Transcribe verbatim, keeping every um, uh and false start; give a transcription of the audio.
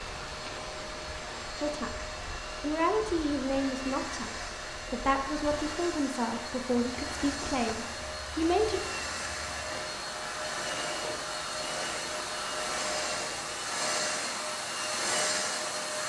Full-time. In reality, his name was not Tuck, but that was what he called himself before he could speak plain. He made it.